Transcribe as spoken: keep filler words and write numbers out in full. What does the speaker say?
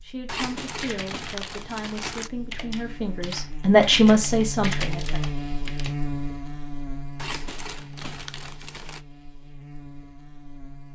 She had come to feel that the time was slipping between her fingers, and that she must say something effective.